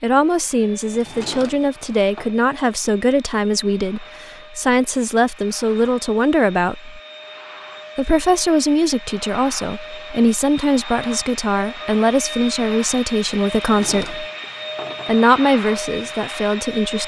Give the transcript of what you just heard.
It almost seems as if the children of today could not have so good a time as we did. Science has left them so little to wonder about. The professor was a music teacher also, and he sometimes brought his guitar and let us finish our recitation with a concert. And not my verses that failed to interest